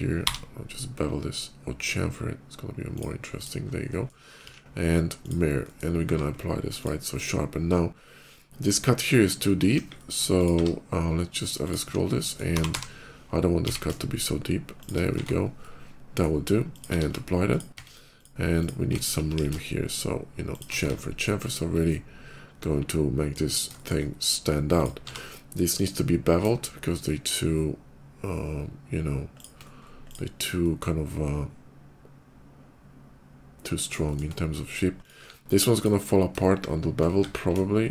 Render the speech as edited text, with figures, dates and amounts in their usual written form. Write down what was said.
here. I'll just bevel this or chamfer it. It's going to be more interesting. There you go. And mirror. And we're going to apply this, right? So sharpen. Now, this cut here is too deep. So let's just ever scroll this. And I don't want this cut to be so deep. There we go. That will do. And apply that. And we need some rim here. So, you know, chamfer. Chamfer's already going to make this thing stand out. This needs to be beveled because they're too, you know, they're too kind of too strong in terms of shape. This one's gonna fall apart on the bevel probably.